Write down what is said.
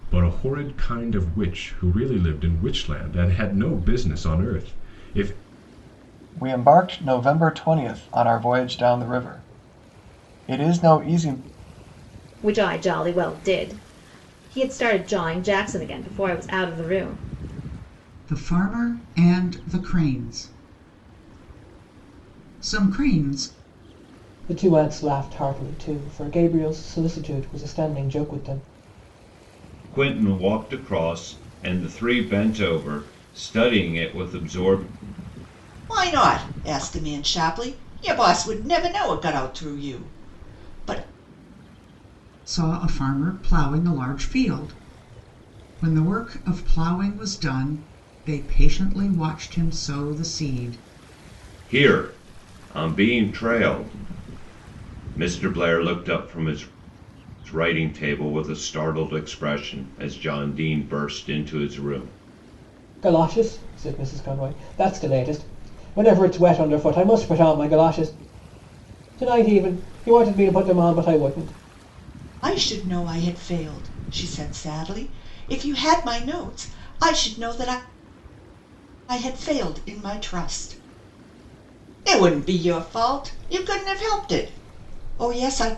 but a horrid kind of witch who really lived in Witchland and had no business on earth. We embarked November 20th on our voyage down the river. It is no easy... Which I jolly well did. He had started jawing Jackson again before I was out of the room. The Farmer and the Cranes. Some cranes... The two aunts laughed heartily too, for Gabriel's solicitude was a standing joke with them. Quentin walked across, and the three bent over, studying it with absorbed... Why not? Asked the man sharply. Your boss would never know it got out through you. But... Saw a farmer plowing a large field. When the work of plowing was done, they patiently watched him sow the seed. Here, I'm being trailed. Mr. Blair looked up from his writing table with a startled expression as John Dean burst into his room. Galoshes, said Mrs. Conroy. That's the latest. Whenever it's wet underfoot, I must put on my galoshes. Tonight even, he wanted me to put them on, but I wouldn't. I should know I had failed, she said sadly. If you had my notes, I should know that I had failed in my trust. It wouldn't be your fault. You couldn't have helped it. Oh, yes, I